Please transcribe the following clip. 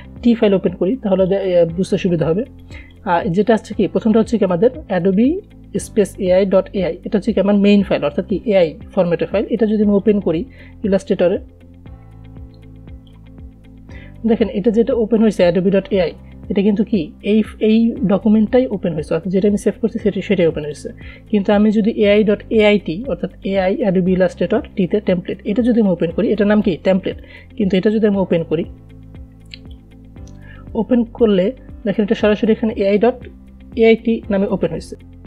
টি file open করি তাহলে বুঝতে সুবিধা হবে। যেটা হচ্ছে কি প্রথমটা হচ্ছে কি আমাদের Adobe space ai.ai, এটা হচ্ছে কি আমার মেইন ফাইল অর্থাৎ কি AI ফরম্যাটের ফাইল। এটা যদি আমি ওপেন করি ইলাস্ট্রেটরে, দেখেন এটা যেটা ওপেন হয়েছে adobe.ai, এটা কিন্তু কি এই ডকুমেন্টটাই ওপেন হয়েছে অর্থাৎ যেটা আমি সেভ করছি সেটাই ওপেন হয়েছে। কিন্তু আমি যদি ai.ait অর্থাৎ AI Adobe Illustrator টিতে টেমপ্লেট, এটা যদি আমি ওপেন করি, এটার নাম কি টেমপ্লেট, কিন্তু এটা যদি আমি ওপেন করি, ওপেন করলে দেখেন এটা সরাসরি এখানে ai.ait নামে ওপেন হয়েছে।